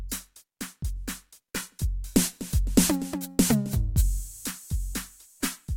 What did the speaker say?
(no speech)